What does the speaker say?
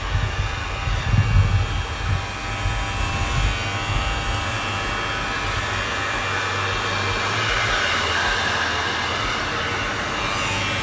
(no speech)